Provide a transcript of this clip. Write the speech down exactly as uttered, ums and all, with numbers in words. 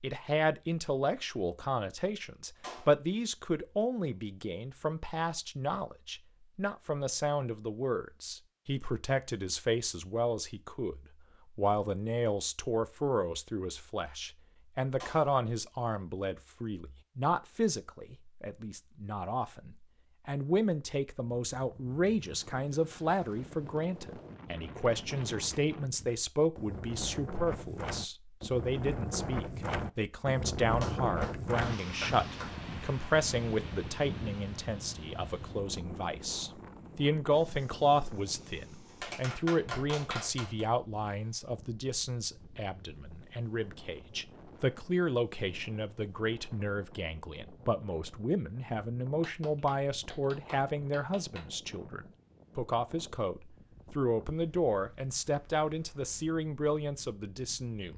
It had intellectual connotations, but these could only be gained from past knowledge, not from the sound of the words. He protected his face as well as he could, while the nails tore furrows through his flesh, and the cut on his arm bled freely. Not physically, at least not often, and women take the most outrageous kinds of flattery for granted. Any questions or statements they spoke would be superfluous, so they didn't speak. They clamped down hard, grounding shut, compressing with the tightening intensity of a closing vice. The engulfing cloth was thin, and through it Brian could see the outlines of the Dissen's abdomen and rib cage, the clear location of the great nerve ganglion. But most women have an emotional bias toward having their husband's children. Took off his coat, threw open the door, and stepped out into the searing brilliance of the Dissen noon.